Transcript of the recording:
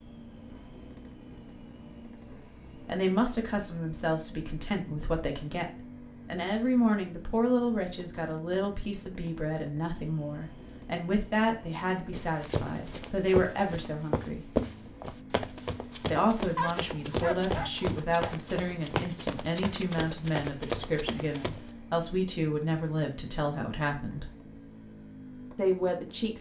And they must accustom themselves to be content with what they can get. And every morning the poor little wretches got a little piece of bee bread and nothing more. And with that they had to be satisfied, though they were ever so hungry. They also admonished me to hold up and shoot without considering an instant any two mounted men of the description given, else we two would never live to tell how it happened. Save where the cheeks